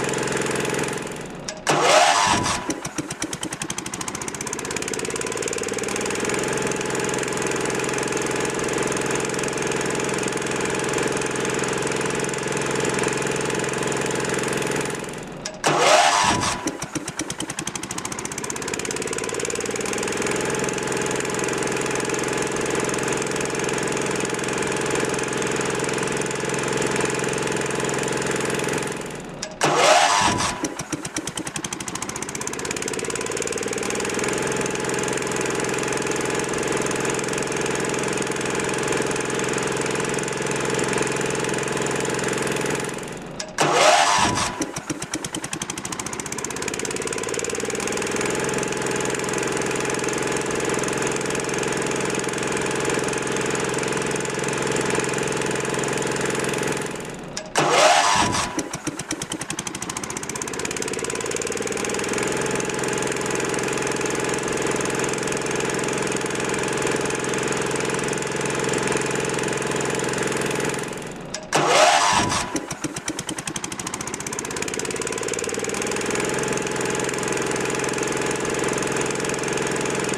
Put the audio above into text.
(no speech)